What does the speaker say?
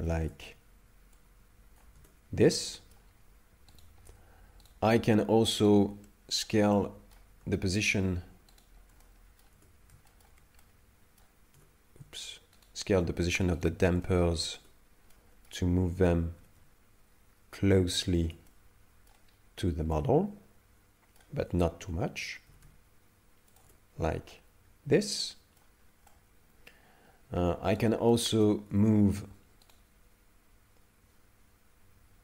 like this. I can also scale the position, scale the position of the dampers to move them closely to the model, but not too much, like this. I can also move